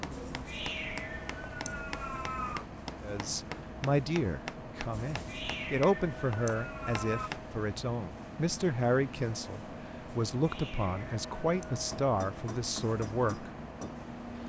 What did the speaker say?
Says, "My dear, come in." It opened for her as if for its own. Mr. Harry Kinsale was looked upon as quite a star for this sort of work.